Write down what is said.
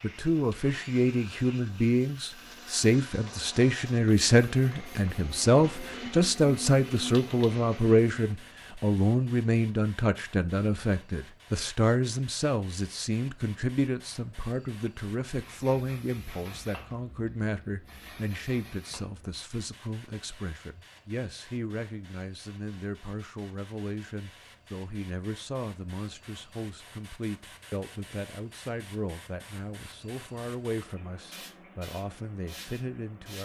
The two officiating human beings, safe at the stationary center, and himself, just outside the circle of operation, alone remained untouched and unaffected. The stars themselves, it seemed, contributed some part of the terrific flowing impulse that conquered matter and shaped itself as physical expression. Yes, he recognized them in their partial revelation, though he never saw the monstrous host complete, dealt with that outside world that now was so far away from us, but often they fitted into our